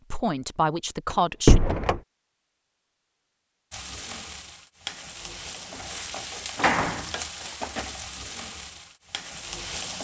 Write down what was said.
point by which the cod should...